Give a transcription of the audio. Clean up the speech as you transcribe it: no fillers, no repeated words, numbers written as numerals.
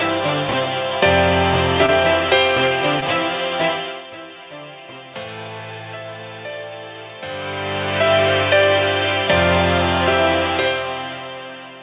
(no speech)